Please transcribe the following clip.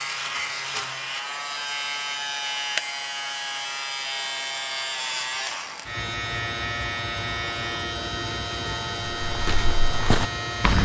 (no speech)